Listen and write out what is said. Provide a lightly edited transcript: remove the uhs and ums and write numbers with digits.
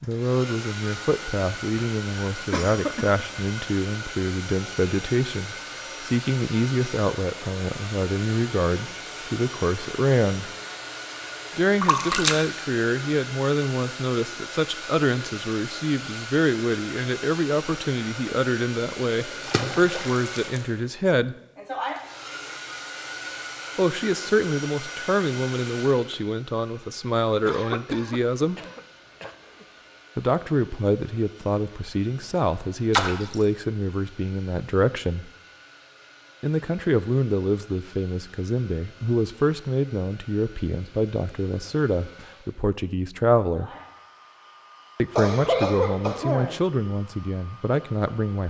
The road was a mere footpath leading in the most erratic fashion into and through the dense vegetation, seeking the easiest outlet from it without any regard to the course it ran. During his diplomatic career he had more than once noticed that such utterances were received as very witty, and at every opportunity he uttered in that way the first words that entered his head. "Oh, she is certainly the most charming woman in the world," she went on, with a smile at her own enthusiasm. The doctor replied that he had thought of proceeding south, as he had heard of lakes and rivers being in that direction. In the country of Lunda lives the famous Cazembe, who was first made known to Europeans by Dr. Lacerda, the Portuguese traveller. "I like very much to go home and see my children once again, but I cannot bring my